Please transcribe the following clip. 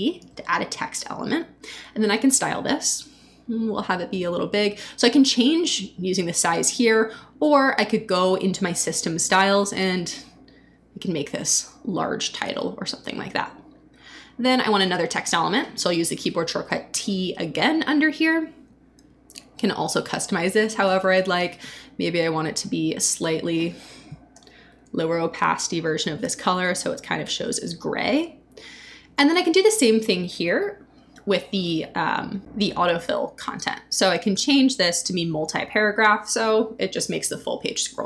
to add a text element. And then I can style this. We'll have it be a little big. So I can change using the size here, or I could go into my system styles and I can make this large title or something like that. Then I want another text element. So I'll use the keyboard shortcut T again under here. Can also customize this however I'd like. Maybe I want it to be a slightly lower opacity version of this color, so it kind of shows as gray. And then I can do the same thing here with the autofill content. So I can change this to be multi-paragraph, so it just makes the full page scroll